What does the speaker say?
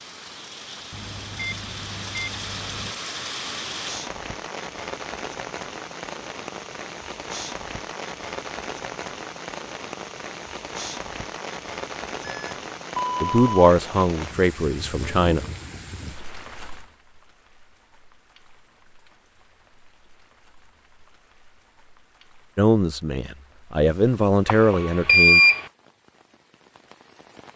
The boudoirs hung with draperies from China. Known this man, I have involuntarily entertained